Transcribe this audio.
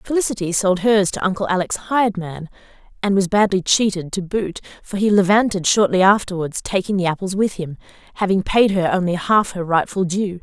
Felicity sold hers to Uncle Alec's hired man, and was badly cheated to boot, for he levanted shortly afterwards, taking the apples with him, having paid her only half her rightful due.